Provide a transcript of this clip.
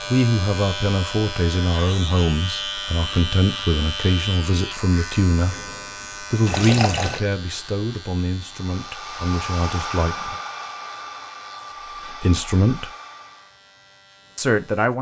We who have our pianofortes in our own homes and are content with an occasional visit from the tuner, little dream of the care bestowed upon the instrument on which the artist writes. Instrument. Insert that I